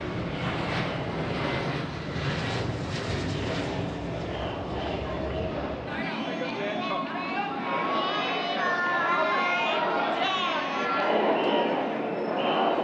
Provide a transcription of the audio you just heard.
(no speech)